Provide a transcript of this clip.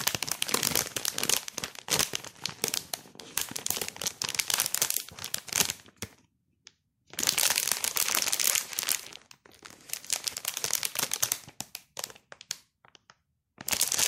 (no speech)